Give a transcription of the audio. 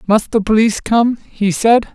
"Must the police come?" he said.